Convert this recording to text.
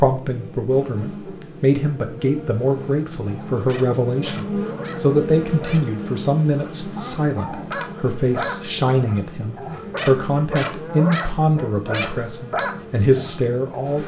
prompting bewilderment, made him but gape the more gratefully for her revelation, so that they continued for some minutes silent, her face shining at him, her contact imponderably pressing, and his stare all